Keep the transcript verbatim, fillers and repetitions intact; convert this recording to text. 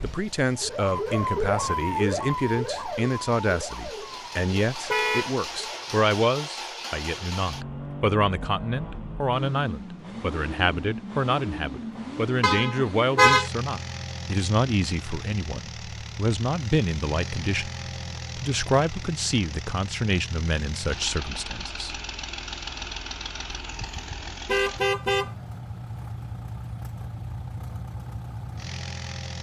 The pretense of incapacity is impudent in its audacity, and yet it works. Where I was, I yet knew not, whether on the continent or on an island, whether inhabited or not inhabited, whether in danger of wild beasts or not. It is not easy for anyone who has not been in the like condition to describe or conceive the consternation of men in such circumstances.